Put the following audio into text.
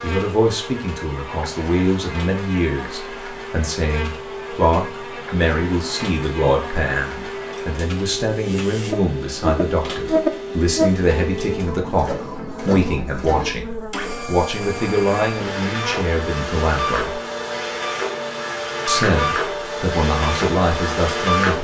He heard a voice speaking to her across the waves of many years, and saying, "Clark, Mary will see the Lord Pan." And then he was standing in the grim room beside the doctor, listening to the heavy ticking of the clock, waiting and watching the figure lying in the green chair beneath the lamplight. Said that when the house of life is thus thrown open,